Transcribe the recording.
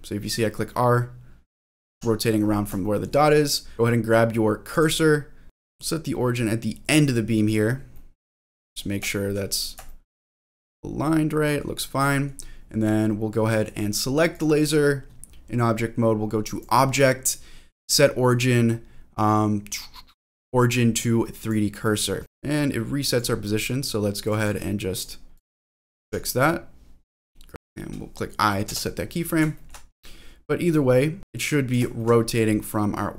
So if you see I click R, rotating around from where the dot is, go ahead and grab your cursor, set the origin at the end of the beam here. Just make sure that's aligned right, it looks fine. And then we'll go ahead and select the laser. In object mode, we'll go to Object, set origin, origin to 3D cursor. And it resets our position, so let's go ahead and just fix that. And we'll click I to set that keyframe. But either way, it should be rotating from our